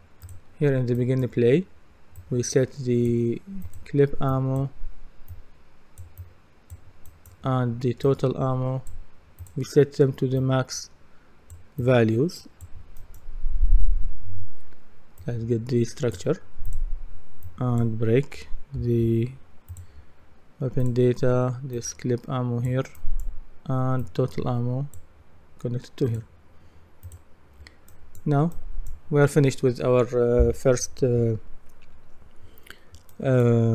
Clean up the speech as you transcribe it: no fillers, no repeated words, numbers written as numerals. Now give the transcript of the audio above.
Here in the begin play, we set the clip ammo and the total ammo. We set them to the max values. Let's get the structure and break the weapon data, this clip ammo here, and total ammo connected to here. Now we are finished with our first